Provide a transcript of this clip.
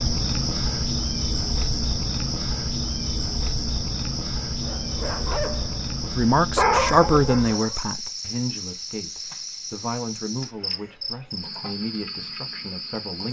With remarks sharper than they were pat. Hingeless gate, the violent removal of which threatened the immediate destruction of several links